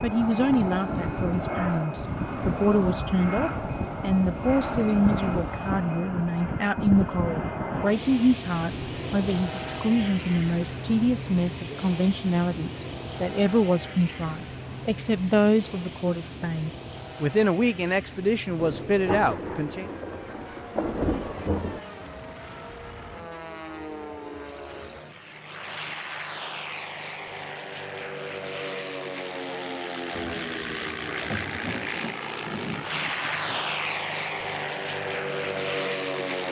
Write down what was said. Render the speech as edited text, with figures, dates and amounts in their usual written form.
But he was only laughed at for his pains. The porter was turned off, and the poor silly miserable cardinal remained out in the corridor, breaking his heart over his exclusion from the most tedious mess of conventionalities that ever was contrived, except those of the court of Spain. Within a week an expedition was fitted out, containing